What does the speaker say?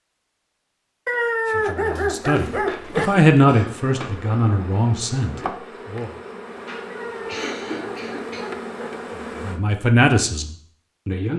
Since you are in study, if I had not at first begun on a wrong scent, my fanaticism,